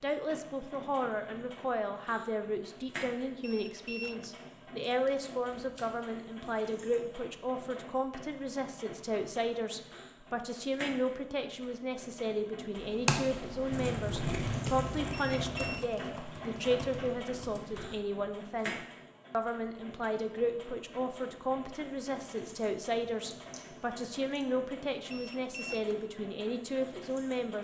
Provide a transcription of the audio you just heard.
Doubtless both the horror and recoil have their roots deep down in human experience. The earliest forms of government implied a group which offered competent resistance to outsiders, but assuming no protection was necessary between any two of its own members, promptly punished with death the traitor who had assaulted anyone within. Government implied a group which offered competent resistance to outsiders, but assuming no protection was necessary between any two of its own members,